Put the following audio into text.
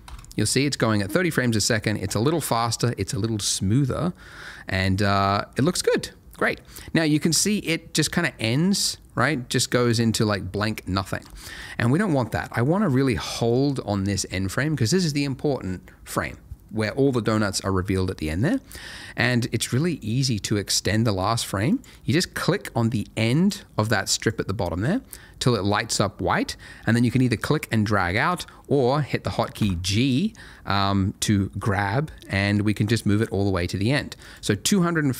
You'll see it's going at 30 frames a second. It's a little faster. It's a little smoother. And it looks good. Great. Now you can see it just kind of ends, right? Just goes into like blank nothing. And we don't want that. I want to really hold on this end frame because this is the important frame where all the donuts are revealed at the end there. And it's really easy to extend the last frame. You just click on the end of that strip at the bottom there till it lights up white. And then you can either click and drag out or hit the hotkey G to grab, and we can just move it all the way to the end. So 200